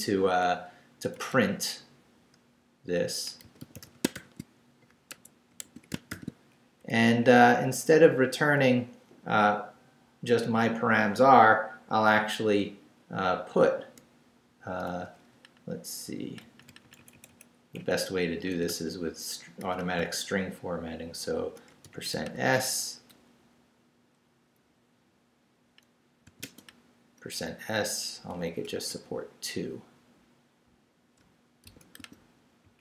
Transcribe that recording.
to print this. And instead of returning just my params are, I'll actually put, let's see, the best way to do this is with automatic string formatting. So %s, %s, I'll make it just support 2.